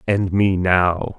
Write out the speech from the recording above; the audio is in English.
and me now.